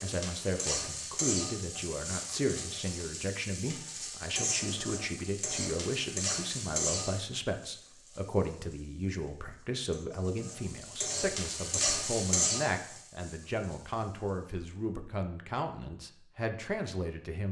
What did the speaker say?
as I must therefore conclude that you are not serious in your rejection of me, I shall choose to attribute it to your wish of increasing my love by suspense, according to the usual practice of elegant females. The thickness of the patrolman's neck and the general contour of his rubicund countenance had translated to him